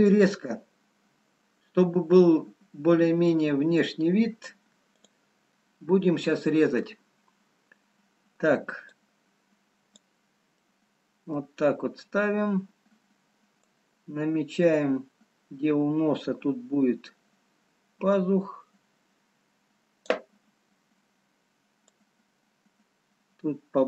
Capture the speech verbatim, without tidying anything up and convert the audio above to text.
резко, чтобы был более-менее внешний вид, будем сейчас резать. Так, вот так вот ставим, намечаем, где у носа тут будет пазух, тут по